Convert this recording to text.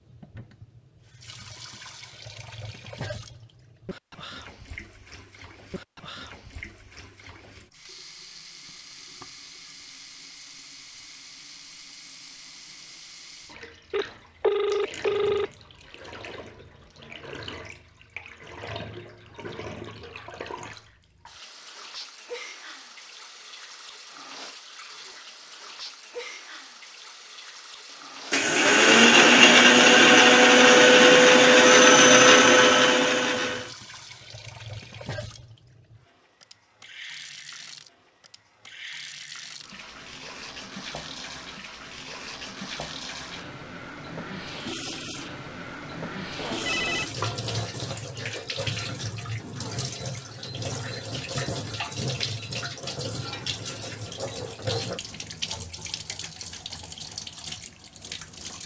(no speech)